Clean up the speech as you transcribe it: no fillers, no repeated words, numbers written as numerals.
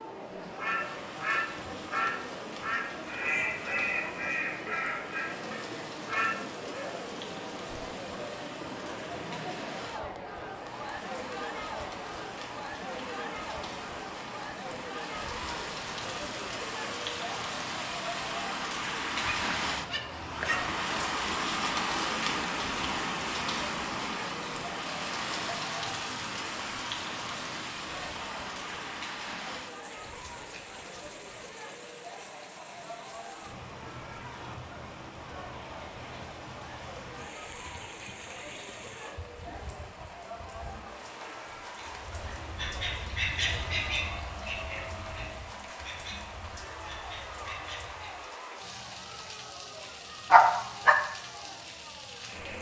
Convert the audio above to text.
(no speech)